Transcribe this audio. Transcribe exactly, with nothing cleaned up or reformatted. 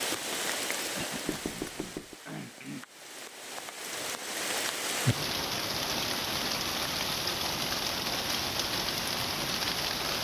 (no speech)